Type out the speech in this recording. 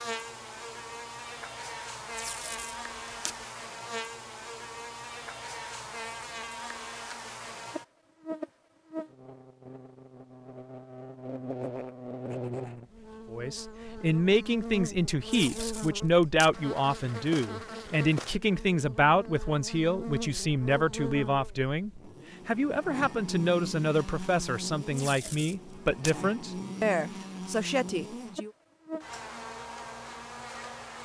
In making things into heaps, which no doubt you often do, and in kicking things about with one's heel, which you seem never to leave off doing, have you ever happened to notice another professor something like me, but different? There, Sacchetti.